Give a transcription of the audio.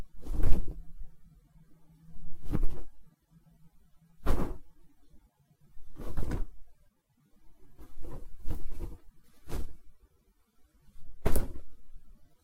(no speech)